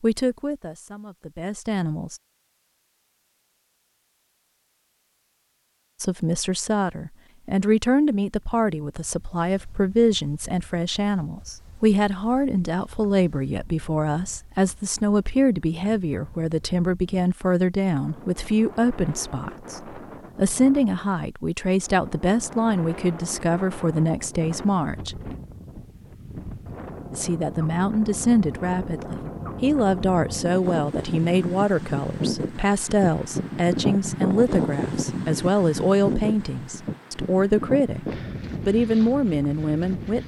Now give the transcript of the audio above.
We took with us some of the best animals of Mr. Sutter, and returned to meet the party with a supply of provisions and fresh animals. We had hard and doubtful labor yet before us, as the snow appeared to be heavier where the timber began further down, with few open spots. Ascending a height, we traced out the best line we could discover for the next day's march. See that the mountain descended rapidly. He loved art so well that he made watercolors, pastels, etchings, and lithographs, as well as oil paintings, or the critic. But even more men and women went